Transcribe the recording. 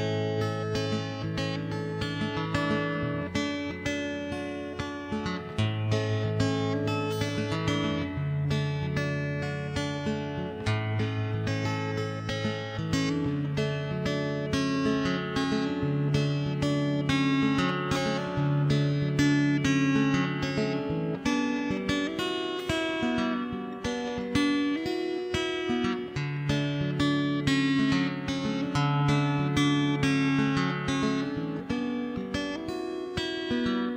(no speech)